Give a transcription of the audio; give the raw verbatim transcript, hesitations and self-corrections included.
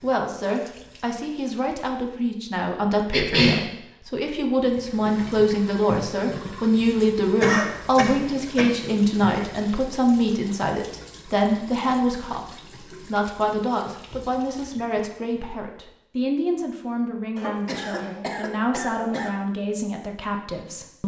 "Well, sir, I see he's right out of reach now on that picture there, so if you wouldn't mind closing the door, sir, when you leave the room, I'll bring this cage in to night and put some meat inside it." Then the hen was caught, not by the dogs, but by Missus Merrit's gray parrot. The Indians had formed a ring round the children, and now sat on the ground gazing at their captives.